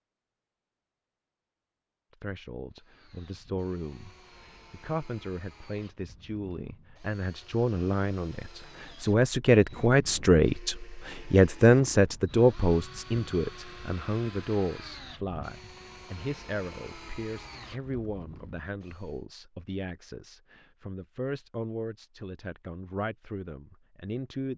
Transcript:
threshold of the storeroom. The carpenter had planed this duly, and had drawn a line on it, so as to get it quite straight. He had then set the doorposts into it, and hung the doors fly, and his arrow pierced every one of the handle holes of the axes, from the first onwards till it had gone right through them, and into